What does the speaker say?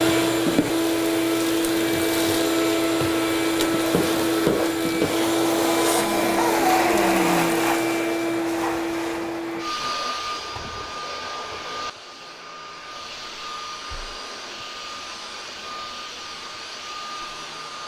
(no speech)